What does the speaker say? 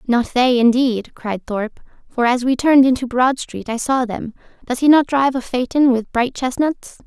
"Not they, indeed," cried Thorpe, "for as we turned into Broad Street I saw them. Does he not drive a phaeton with bright chestnuts?"